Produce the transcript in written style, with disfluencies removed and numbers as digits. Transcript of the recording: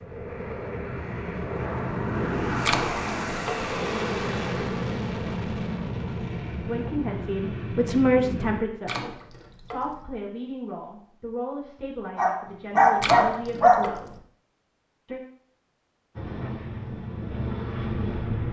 Blinking has been with submerged temperate zone. Thoughts play a leading role, the role of stabilizer for the general ecology of the globe.